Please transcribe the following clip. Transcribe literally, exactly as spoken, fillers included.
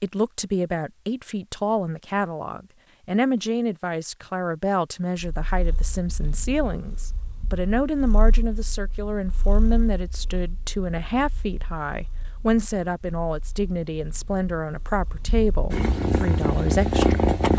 It looked to be about eight feet tall in the catalog, and Emma Jane advised Clara Belle to measure the height of the Simpson ceilings, but a note in the margin of the circular informed them that it stood two and a half feet high when set up in all its dignity and splendor on a proper table, three dollars extra.